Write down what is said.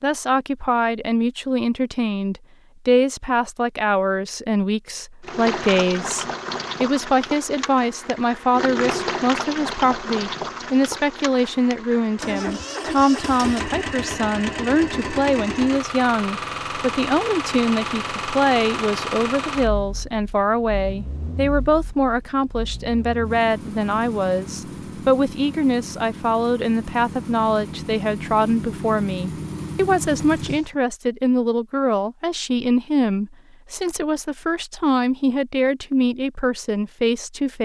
Thus occupied and mutually entertained, days passed like hours, and weeks like days. It was by his advice that my father risked most of his property in the speculation that ruined him. Tom Tom, the piper's son, learned to play when he was young, but the only tune that he could play was Over the Hills and Far Away. They were both more accomplished and better read than I was, but with eagerness I followed in the path of knowledge they had trodden before me. He was as much interested in the little girl as she in him, since it was the first time he had dared to meet a person face to face.